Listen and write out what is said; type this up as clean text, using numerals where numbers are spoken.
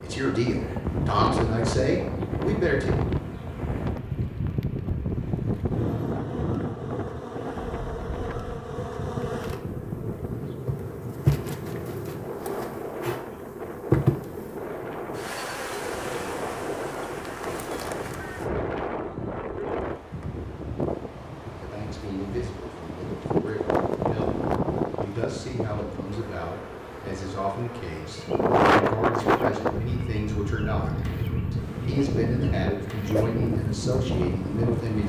It's your deal. Thompson, I say, we better take it. See how it comes about, as is often the case, when guards present many things which are not. He has been in the habit of conjoining and associating the middle image